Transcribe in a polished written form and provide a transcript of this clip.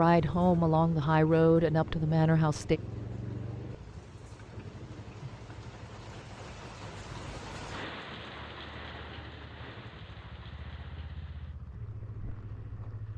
ride home along the high road and up to the Manor House station.